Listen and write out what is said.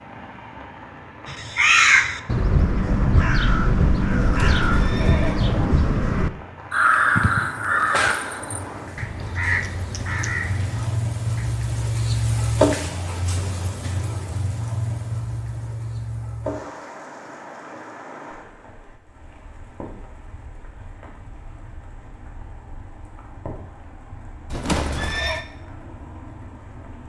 (no speech)